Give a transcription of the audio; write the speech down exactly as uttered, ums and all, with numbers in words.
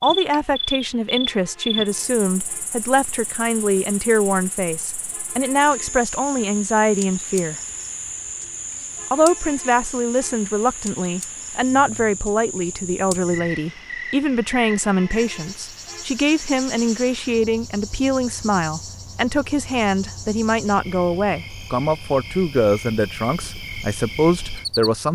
All the affectation of interest she had assumed had left her kindly and tear-worn face, and it now expressed only anxiety and fear. Although Prince Vasily listened reluctantly, and not very politely to the elderly lady, even betraying some impatience, she gave him an ingratiating and appealing smile, and took his hand that he might not go away. Come up for two girls and their trunks. I supposed there was some